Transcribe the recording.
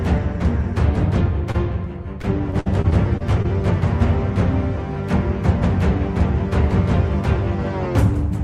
(no speech)